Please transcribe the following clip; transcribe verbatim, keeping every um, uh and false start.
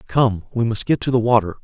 Come, we must get to the water.